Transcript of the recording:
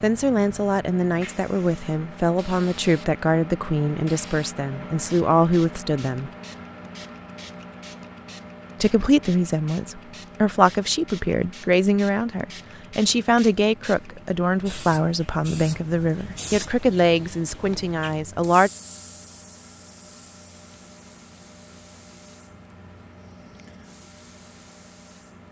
Then Sir Launcelot and the knights that were with him fell upon the troop that guarded the queen, and dispersed them, and slew all who withstood them. To complete the resemblance, her flock of sheep appeared, grazing around her, and she found a gay crook, adorned with flowers, upon the bank of the river. He had crooked legs and squinting eyes, a large